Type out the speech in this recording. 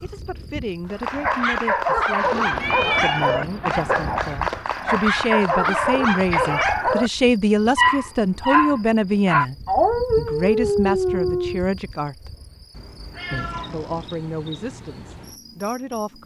It is but fitting that a great medic like me, said Merlin, adjusting the chair, should be shaved by the same razor that has shaved the illustrious Antonio Beneviena, the greatest master of the chirurgic art. Though offering no resistance, darted off